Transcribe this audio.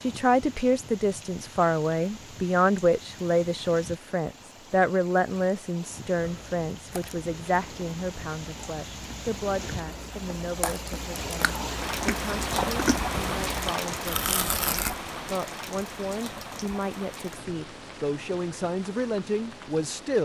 She tried to pierce the distance far away, beyond which lay the shores of France, that relentless and stern France which was exacting her pound of flesh, the blood cracks from the noblest of her family, and constantly he might fall into a pain. But once warned, he might yet succeed. Though showing signs of relenting, was still